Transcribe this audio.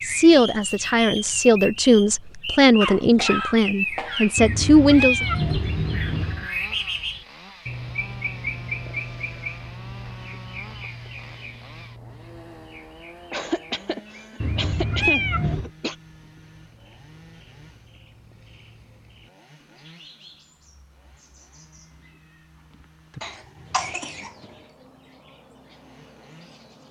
sealed as the tyrants sealed their tombs, planned with an ancient plan, and set 2 windows.